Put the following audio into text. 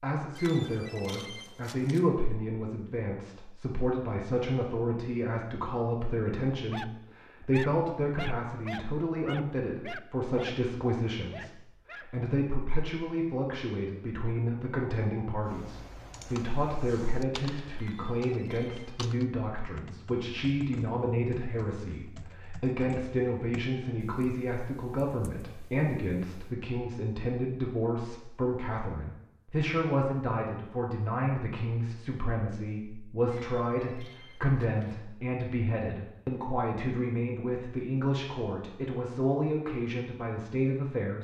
As soon, therefore, as a new opinion was advanced, supported by such an authority as to call up their attention, they felt their capacity totally unfitted for such disquisitions, and they perpetually fluctuated between the contending parties. They taught their penitent to declaim against the new doctrines, which she denominated heresy, against innovations in ecclesiastical government, and against the king's intended divorce from Catherine. Fisher was indicted for denying the king's supremacy, was tried, condemned, and beheaded. Inquietude remained with the English court. It was solely occasioned by the state of affairs